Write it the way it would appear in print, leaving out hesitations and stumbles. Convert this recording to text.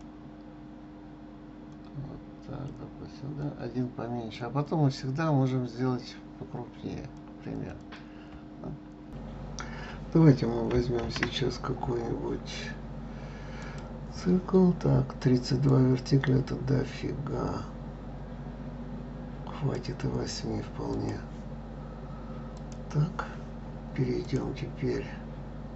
Вот так, допустим, да, один поменьше. А потом мы всегда можем сделать покрупнее, например. Давайте мы возьмем сейчас какой-нибудь цикл. Так, 32 вертикля это дофига. Хватит и 8 вполне. Так, перейдем теперь